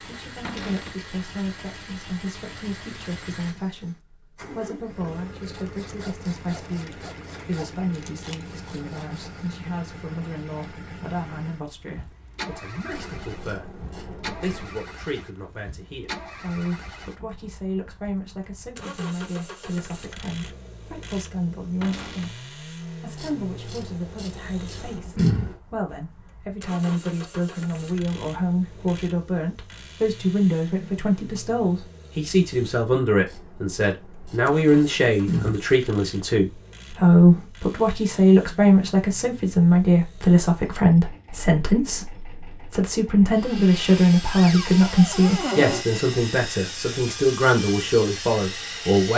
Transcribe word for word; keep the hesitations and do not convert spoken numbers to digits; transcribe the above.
Gucci founded Look with personalised collections and constructing his future of design fashion. Quasi Purple latches to a gritty distance by speed. He's a Spaniard, you see, exclaimed Alice, and she has for a mother-in-law Madame Anne of Austria. What a nice little bird! This was what the tree could not bear to hear. Oh, but what you say looks very much like a sophism, my dear philosophic pen. Frightful scandal, you must think. A scandal which forces a putter to hide his face. Well then, every time anybody is broken on the wheel, or hung, quartered, or burnt, those two windows went for twenty pistoles. He seated himself under it, and said, "Now we are in the shade, and the tree can listen too." Oh, but what you say looks very much like a sophism, my dear philosophic friend. Sentence? Said the superintendent with a shudder and a pallor he could not conceal. Yes, then something better, something still grander will surely follow. Or wait.